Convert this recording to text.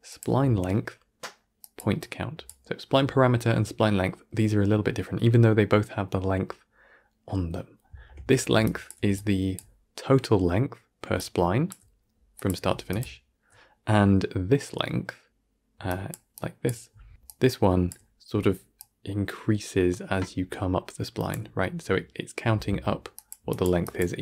spline length, point count. So spline parameter and spline length, these are a little bit different, even though they both have the length on them. This length is the total length per spline from start to finish. And this length, like this one sort of increases as you come up the spline, right? So it's counting up what the length is